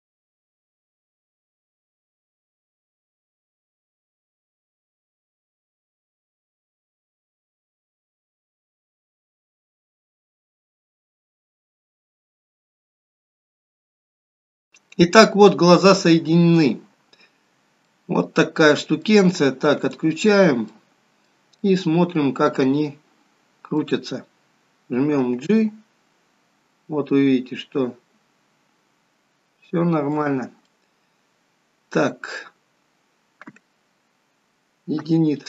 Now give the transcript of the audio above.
Итак, вот глаза соединены. Вот такая штукенция. Так, отключаем и смотрим, как они крутятся. Жмем G. Вот вы видите, что все нормально. Так, единица.